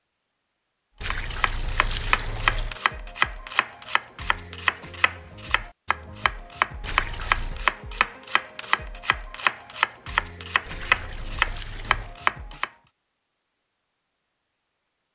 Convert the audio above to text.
(no speech)